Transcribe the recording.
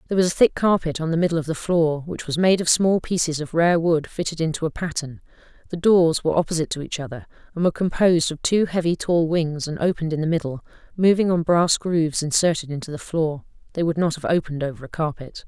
There was a thick carpet on the middle of the floor, which was made of small pieces of rare wood fitted into a pattern. The doors were opposite to each other, and were composed of 2 heavy tall wings and opened in the middle, moving on brass grooves inserted into the floor. They would not have opened over a carpet.